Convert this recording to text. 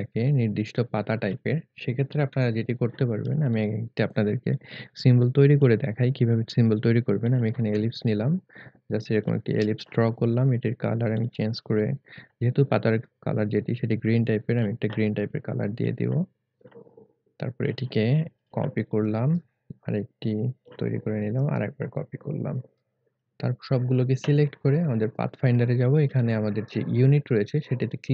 থাকে নির্দিষ্ট পাতা টাইপের, সেক্ষেত্রে আপনারা যেটি করতে পারবেন, আমি একটি আপনাদেরকে সিম্বল তৈরি করে দেখাই কিভাবে সিম্বল তৈরি করবেন। আমি এখানে এলিপস নিলাম, জাস্ট এরকম একটি এলিপস ড্র করলাম। এটির কালার আমি চেঞ্জ করে, যেহেতু পাতার কালার সেটি গ্রিন টাইপের, আমি একটা গ্রিন টাইপের কালার দিয়ে দিব। তারপর এটিকে কপি করলাম, আরেকটি তৈরি করে নিলাম, আরেকবার কপি করলাম। তারপর সবগুলোকে সিলেক্ট করে আমাদের পাথফাইন্ডারে যাব। এখানে আমাদের যে ইউনিট রয়েছে সেটিতে